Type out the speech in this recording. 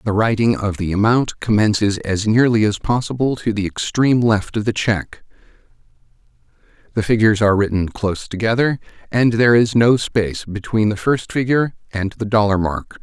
The writing of the amount commences as nearly as possible to the extreme left of the check. The figures are written close together, and there is no space between the first figure and the dollar mark.